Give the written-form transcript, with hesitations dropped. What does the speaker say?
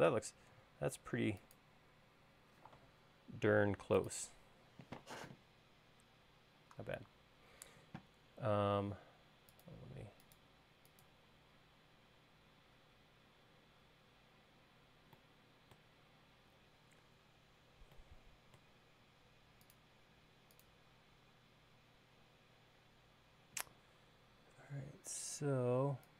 that's pretty darn close. Not bad. So